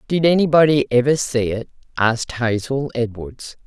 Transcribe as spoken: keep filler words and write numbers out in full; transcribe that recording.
"Did anybody ever see it?" asked Hazel Edwards.